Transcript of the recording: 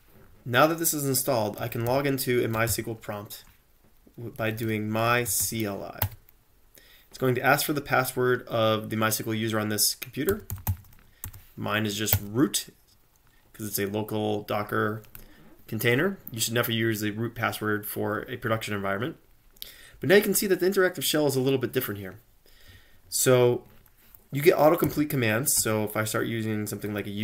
Now that this is installed, I can log into a MySQL prompt by doing myCLI. It's going to ask for the password of the MySQL user on this computer. Mine is just root, because it's a local Docker container. You should never use the root password for a production environment. But now you can see that the interactive shell is a little bit different here. So you get autocomplete commands. So if I start using something like a